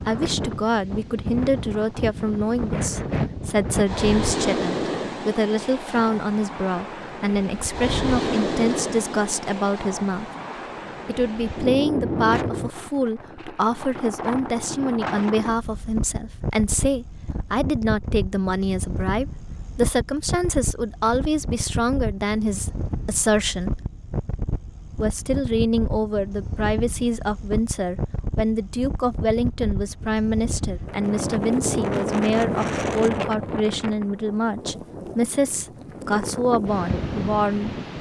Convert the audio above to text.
"I wish to God we could hinder Dorothea from knowing this," said Sir James Chetland, with a little frown on his brow and an expression of intense disgust about his mouth. "It would be playing the part of a fool to offer his own testimony on behalf of himself, and say, 'I did not take the money as a bribe.' The circumstances would always be stronger than his assertion." Was still reigning over the privacies of Windsor when the Duke of Wellington was Prime Minister and Mr. Vincey was Mayor of the Old Corporation in Middlemarch. Mrs. Casaubon, born